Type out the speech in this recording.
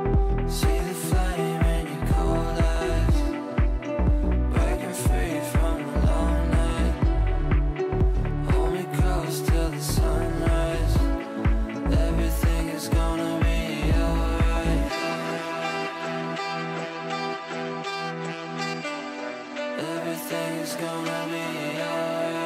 See the flame in your cold eyes, breaking free from the long night. Hold me close till the sunrise. Everything is gonna be alright. Everything is gonna be alright.